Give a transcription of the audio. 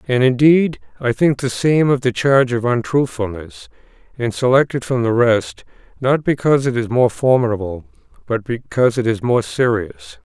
And indeed, I think the same of the charge of untruthfulness, and select it from the rest, not because it is more formidable, but because it is more serious.